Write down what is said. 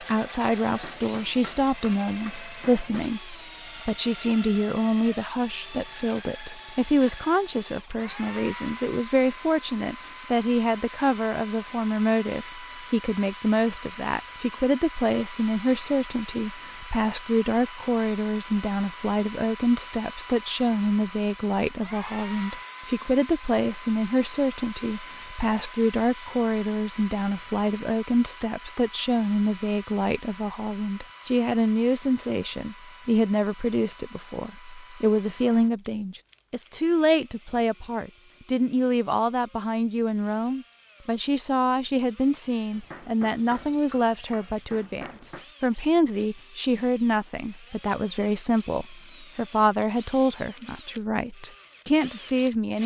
Outside Ralph's door, she stopped a moment, listening, but she seemed to hear only the hush that filled it. If he was conscious of personal reasons, it was very fortunate that he had the cover of the former motive. He could make the most of that. She quitted the place, and in her certainty, passed through dark corridors and down a flight of oaken steps that shone in the vague light of a Holland. She quitted the place, and in her certainty, passed through dark corridors and down a flight of oaken steps that shone in the vague light of a Holland. She had a new sensation. He had never produced it before. It was a feeling of danger. It's too late to play a part. Didn't you leave all that behind you in Rome? But she saw she had been seen, and that nothing was left her but to advance. From Pansy she heard nothing, but that was very simple. Her father had told her not to write. "You can't deceive me